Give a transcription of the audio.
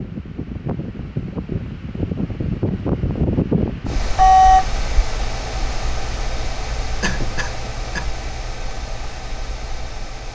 (no speech)